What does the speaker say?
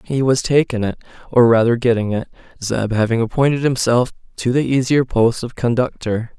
He was taking it, or rather getting it, Zeb having appointed himself to the easier post of conductor.